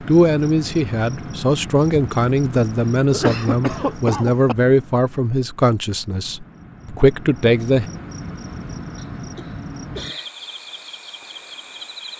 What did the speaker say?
Two enemies he had, so strong and cunning that the menace of them was never very far from his consciousness, quick to take the